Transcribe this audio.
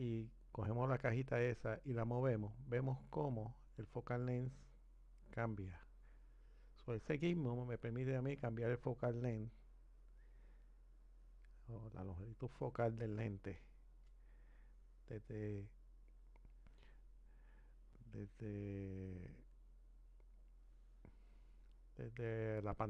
y cogemos la cajita esa y la movemos, vemos cómo el focal length cambia. Ese gizmo me permite a mí cambiar el focal length o la longitud focal del lente desde 'Desde la pantalla